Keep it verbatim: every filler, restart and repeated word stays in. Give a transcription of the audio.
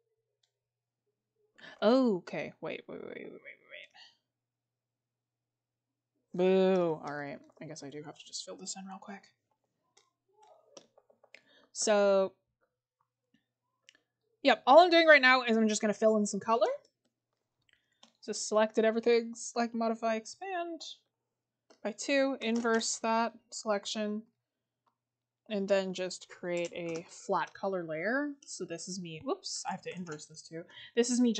Oh, okay. Wait, wait, wait, wait, wait, wait. Boo. Alright. I guess I do have to just fill this in real quick. So, yep, all I'm doing right now is I'm just going to fill in some color. Just selected everything, select, modify, expand by two, inverse that selection, and then just create a flat color layer. So this is me, whoops, I have to inverse this too. This is me